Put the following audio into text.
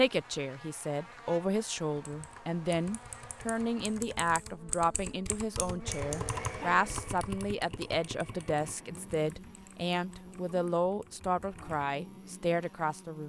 "Take a chair," he said over his shoulder, and then, turning in the act of dropping into his own chair, grasped suddenly at the edge of the desk instead, and, with a low, startled cry, stared across the room.